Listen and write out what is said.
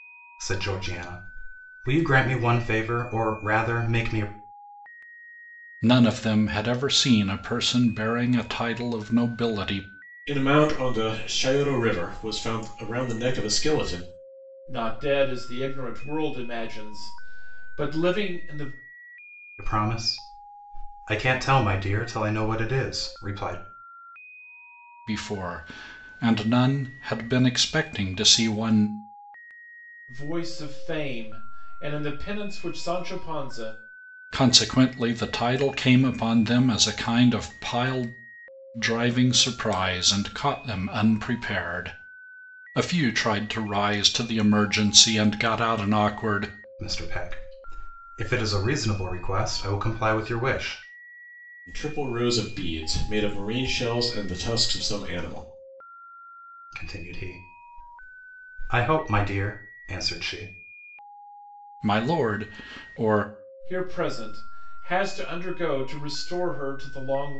said Georgiana. "Will you grant me one favor, or rather make me..." None of them had ever seen a person bearing a title of nobility. In a mound on the Scioto River was found around the neck of a skeleton. Not dead as the ignorant world imagines, but living in the... You promise? I can't tell, my dear, till I know what it is, replied before, and none had been expecting to see one voice of fame, and in the penance which Sancho Panza... Consequently, the title came upon them as a kind of pile-driving surprise and caught them unprepared. A few tried to rise to the emergency and got out an awkward, "Mr. Peck, if it is a reasonable request, I will comply with your wish." Triple rows of beads, made of marine shells and the tusks of some animal, continued he. "I hope, my dear," answered she, "my lord, or here present, has to undergo to restore her to the long